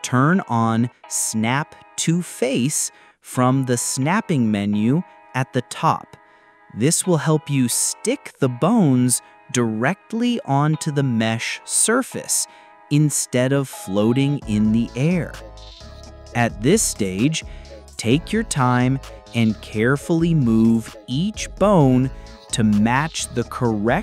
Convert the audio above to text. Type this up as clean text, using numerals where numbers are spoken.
turn on Snap to Face from the snapping menu at the top. This will help you stick the bones directly onto the mesh surface instead of floating in the air. At this stage, take your time and carefully move each bone to match the correct